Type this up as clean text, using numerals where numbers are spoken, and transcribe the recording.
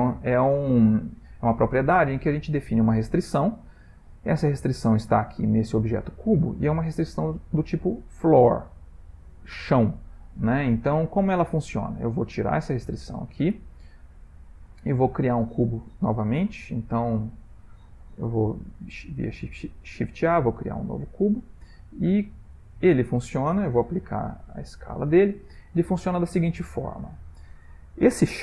é uma propriedade em que a gente define uma restrição. Essa restrição está aqui nesse objeto cubo e é uma restrição do tipo floor, chão, né? Então, como ela funciona? Eu vou tirar essa restrição aqui e vou criar um cubo novamente. Então, eu vou via Shift A, vou criar um novo cubo e ele funciona, eu vou aplicar a escala dele, ele funciona da seguinte forma. Esse